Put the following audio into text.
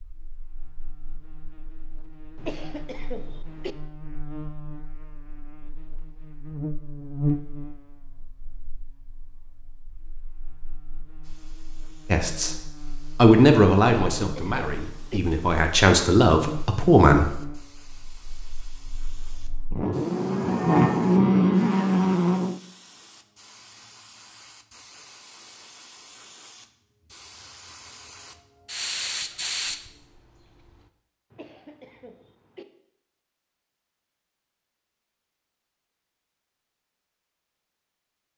Guests. I would never have allowed myself to marry, even if I had chance to love, a poor man.